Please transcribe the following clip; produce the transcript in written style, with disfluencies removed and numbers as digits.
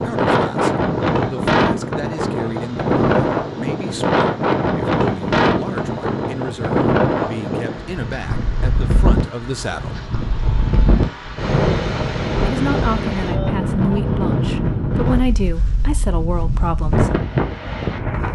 Powder flask. The flask that is carried in the powder may be small if holding a large one in reserve, being kept in a bag at the front of the saddle. It is not often that I pass Nuit Blanche, but when I do, I settle world problems.